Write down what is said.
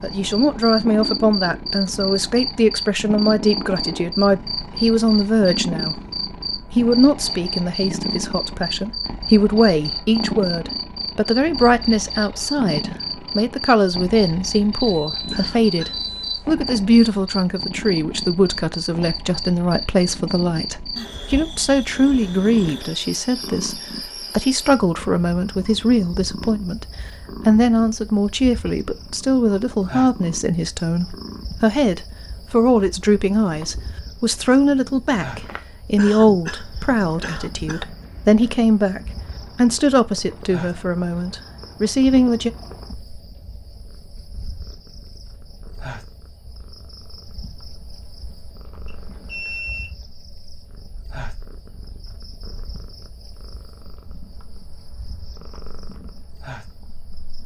But you shall not drive me off upon that, and so escape the expression of my deep gratitude. He was on the verge now. He would not speak in the haste of his hot passion. He would weigh each word. But the very brightness outside made the colours within seem poor and faded. Look at this beautiful trunk of the tree which the woodcutters have left just in the right place for the light. She looked so truly grieved as she said this, that he struggled for a moment with his real disappointment, and then answered more cheerfully, but still with a little hardness in his tone. Her head, for all its drooping eyes, was thrown a little back, in the old, proud attitude. Then he came back, and stood opposite to her for a moment, receiving the